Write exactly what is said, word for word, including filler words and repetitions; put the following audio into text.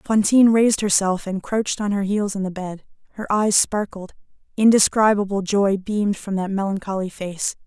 Fantine raised herself and crouched on her heels in the bed. Her eyes sparkled. Indescribable joy beamed from that melancholy face.